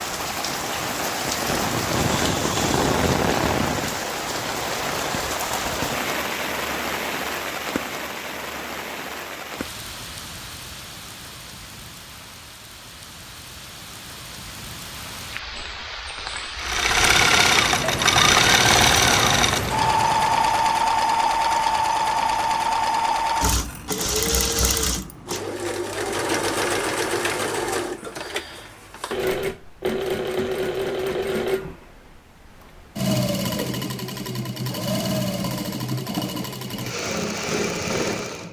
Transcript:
(no speech)